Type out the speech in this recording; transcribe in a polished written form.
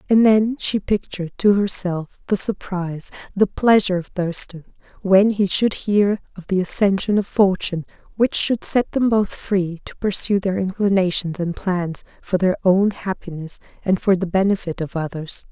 And then she pictured to herself the surprise, the pleasure of Thurston, when he should hear of the ascension of fortune, which should set them both free to pursue their inclinations and plans for their own happiness and for the benefit of others.